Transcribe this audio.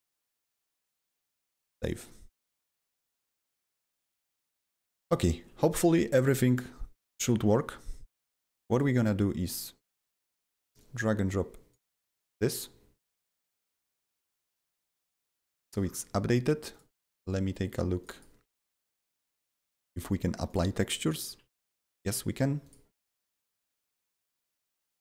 Save. Okay, hopefully everything should work. What we're gonna do is drag and drop this. So it's updated. Let me take a look if we can apply textures. Yes, we can.